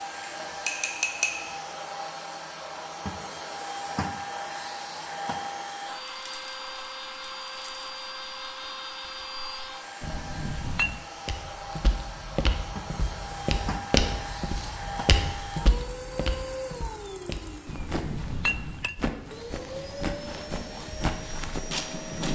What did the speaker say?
(no speech)